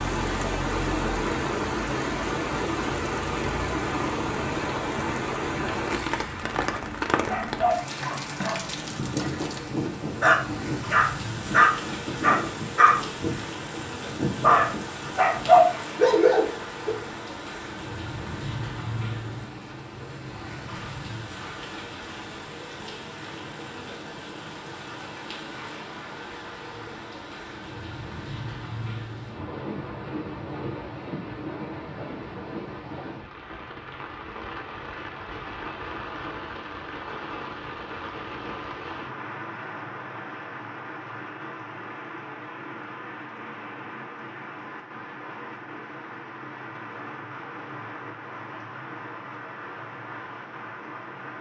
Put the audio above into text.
(no speech)